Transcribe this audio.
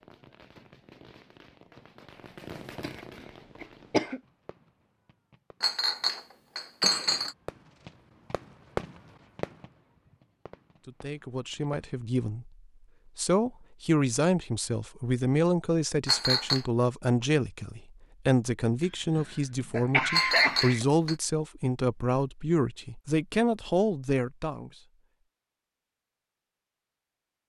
To take what she might have given. So he resigned himself with a melancholy satisfaction to love angelically, and the conviction of his deformity resolved itself into a proud purity. They cannot hold their tongues.